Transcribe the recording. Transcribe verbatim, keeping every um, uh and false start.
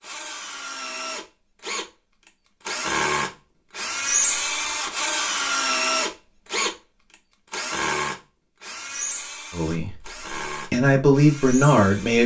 And I believe Bernard may